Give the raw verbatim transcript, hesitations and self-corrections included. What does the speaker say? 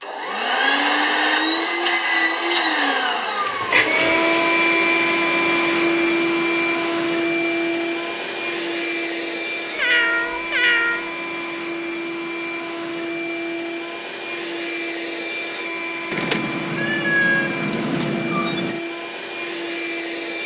(no speech)